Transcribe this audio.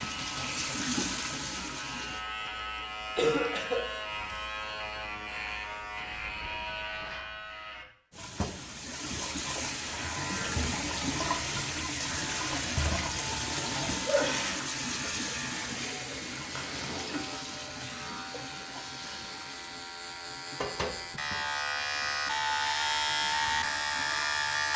(no speech)